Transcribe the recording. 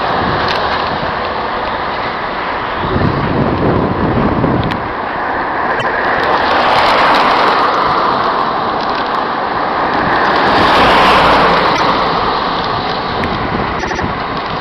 (no speech)